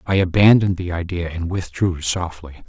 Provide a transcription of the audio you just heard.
I abandoned the idea and withdrew softly.